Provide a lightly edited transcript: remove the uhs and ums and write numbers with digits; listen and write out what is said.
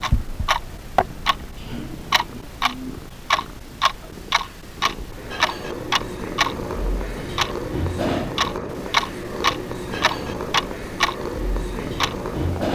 (no speech)